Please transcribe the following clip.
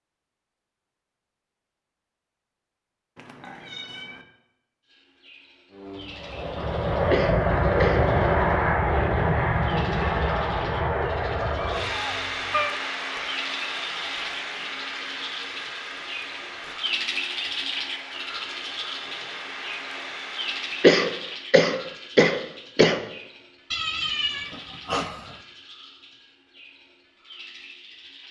(no speech)